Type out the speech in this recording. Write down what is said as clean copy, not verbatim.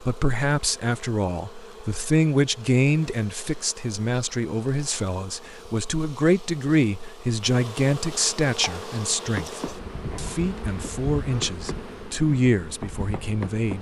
But perhaps, after all, the thing which gained and fixed his mastery over his fellows was to a great degree his gigantic stature and strength. 8 feet and 4 inches, 2 years before he came of age.